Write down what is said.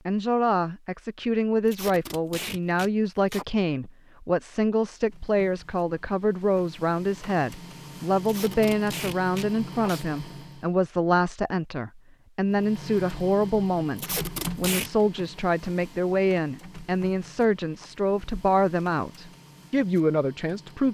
Enjolras, executing with his rifle, which he now used like a cane, what single-stick players called a covered rose round his head, levelled the bayonets around and in front of him, and was the last to enter. And then ensued a horrible moment, when the soldiers tried to make their way in, and the insurgents strove to bar them out. Give you another chance to prove